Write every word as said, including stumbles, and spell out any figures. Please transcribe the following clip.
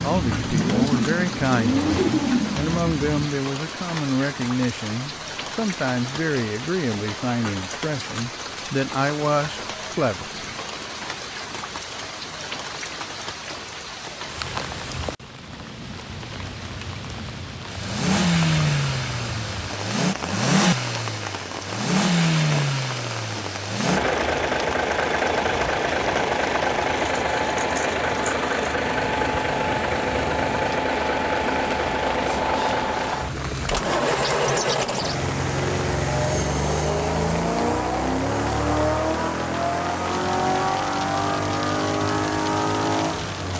All these people were very kind to me, and among them there was a common recognition, sometimes very agreeably finding expression, that I was clever.